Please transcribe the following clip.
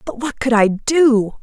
But what could I do?